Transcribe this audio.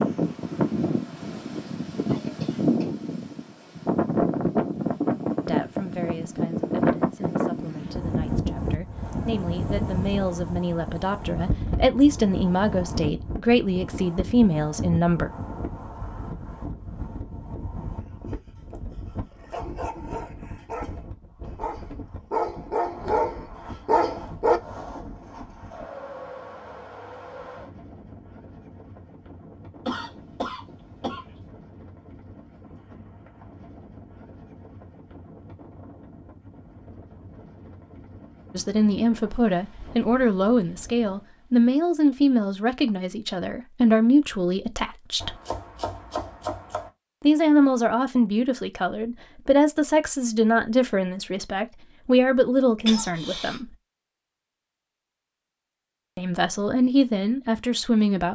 That from various kinds of evidence in the supplement to the 9th chapter, namely, that the males of many Lepidoptera, at least in the imago state, greatly exceed the females in number. That in the Amphipoda, an order low in the scale, the males and females recognize each other and are mutually attached. These animals are often beautifully colored, but as the sexes do not differ in this respect, we are but little concerned with them. Same vessel, and he then, after swimming about